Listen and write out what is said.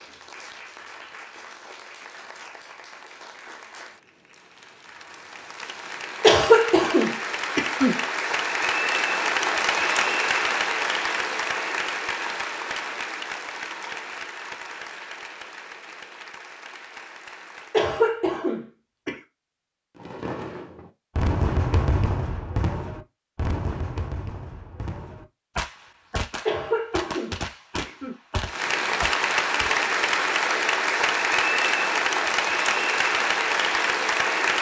(no speech)